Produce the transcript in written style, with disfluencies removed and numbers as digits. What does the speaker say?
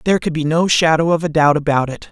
There could be no shadow of a doubt about it.